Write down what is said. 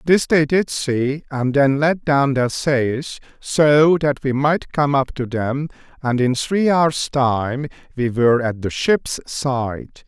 This they did see, and then let down their sails, so that we might come up to them, and in 3 hours' time we were at the ship's side.